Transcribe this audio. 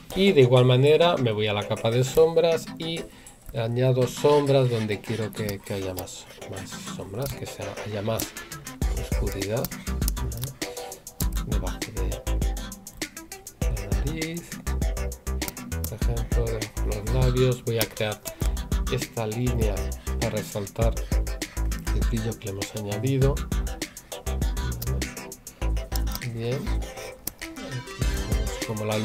Y de igual manera me voy a la capa de sombras y añado sombras donde quiero que haya más sombras, que haya más oscuridad, debajo de la nariz, por ejemplo, de los labios. Voy a crear esta línea para resaltar el brillo que le hemos añadido. Bien, aquí como la